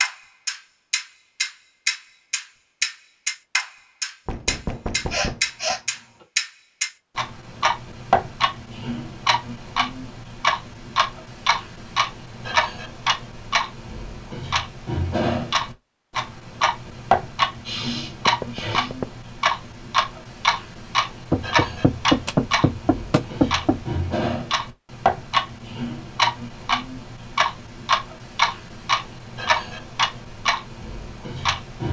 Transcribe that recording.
(no speech)